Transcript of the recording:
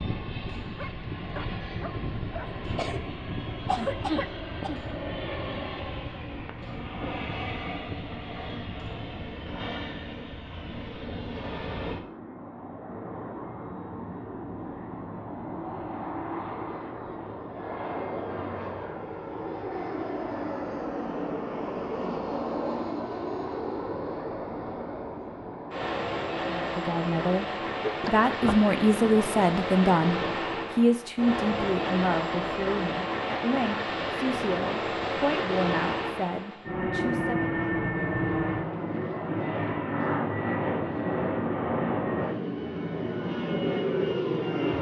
Godmother. That is more easily said than done. He is too deeply in love with Fiorina. At length, Soussio, quite worn out, said, "Choose 7.